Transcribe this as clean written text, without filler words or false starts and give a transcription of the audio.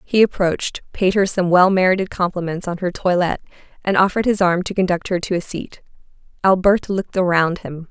He approached, paid her some well-merited compliments on her toilette, and offered his arm to conduct her to a seat. Albert looked around him.